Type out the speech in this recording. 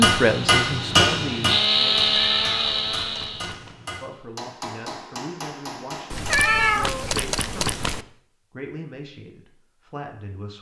Threads is install the for lofty net for read-memory watch. Greatly emaciated, flattened into a